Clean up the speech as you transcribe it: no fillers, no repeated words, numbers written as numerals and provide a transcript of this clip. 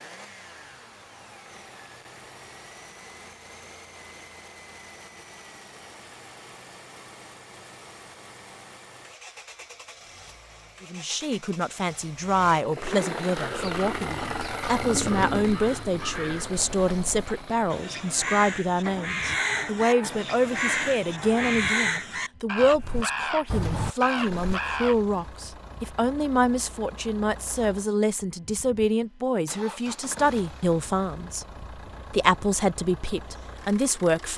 Even she could not fancy dry or pleasant weather for walking in. Apples from our own birthday trees were stored in separate barrels, inscribed with our names. The waves went over his head again and again. The whirlpools caught him and flung him on the cruel rocks. If only my misfortune might serve as a lesson to disobedient boys who refused to study hill farms. The apples had to be picked, and this work